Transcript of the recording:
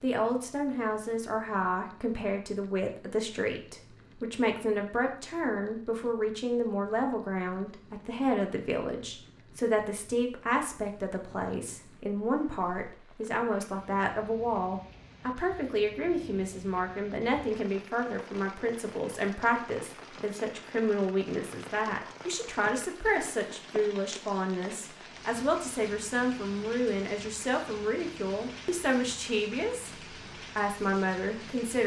The old stone houses are high compared to the width of the street, which makes an abrupt turn before reaching the more level ground at the head of the village, so that the steep aspect of the place in one part is almost like that of a wall. I perfectly agree with you, Mrs. Markham, but nothing can be further from my principles and practice than such criminal weakness as that. You should try to suppress such foolish fondness, as well to save your son from ruin as yourself from ridicule. You're so mischievous, asked my mother, considering